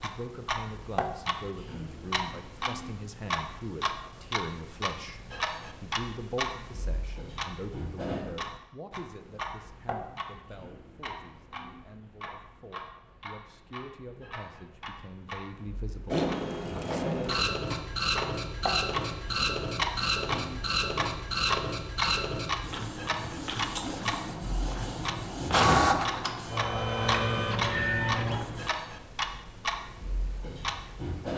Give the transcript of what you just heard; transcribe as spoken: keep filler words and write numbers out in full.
He broke a pane of glass in Govardhan's room by thrusting his hand through it, tearing the flesh. He drew the bolt of the sash and opened the window. What is it that this hammer, the bell, forges in the anvil of thought? The obscurity of the passage became vaguely visible.